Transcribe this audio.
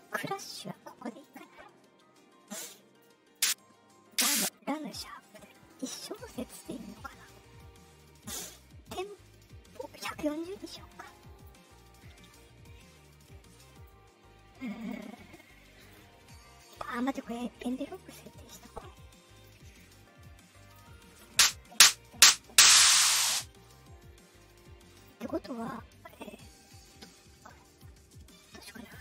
フラッシュはここでいいかな。ラのシャープで1小節でいいのかな。テンポ140にしようか。待って、これエンベロープ設定したか。ってことは、どうしようかな。